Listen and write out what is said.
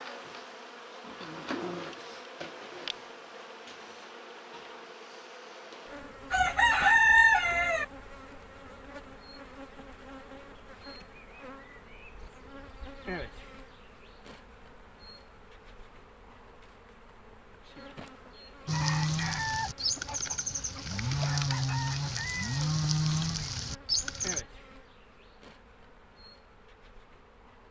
Evet. Evet.